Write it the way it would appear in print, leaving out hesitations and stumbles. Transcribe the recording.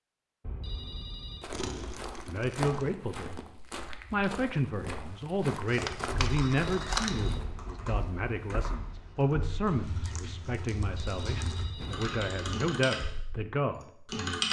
And I feel grateful to him. My affection for him is all the greater because he never teased me with dogmatic lessons or with sermons respecting my salvation, of which I have no doubt that God is